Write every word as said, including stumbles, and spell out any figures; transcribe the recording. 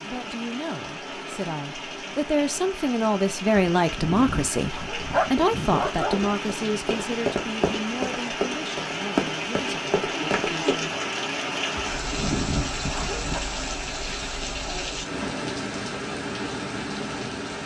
But do you know, said I, that there is something in all this very like democracy, and I thought that democracy was considered to be a northern condition rather than a